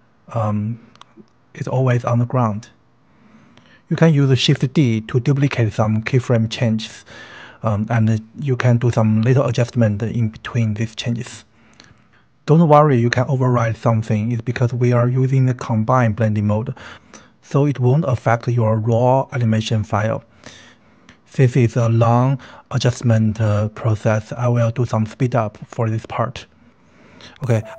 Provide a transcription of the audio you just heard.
is always on the ground. You can use Shift-D to duplicate some keyframe changes, and you can do some little adjustment in between these changes. Don't worry, you can override something. It's because we are using the combined blending mode, so it won't affect your raw animation file. This is a long adjustment process. I will do some speed up for this part. Okay,